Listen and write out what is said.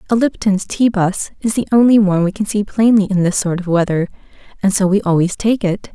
A Lipton's T-Bus is the only one we can see plainly in this sort of weather, and so we always take it.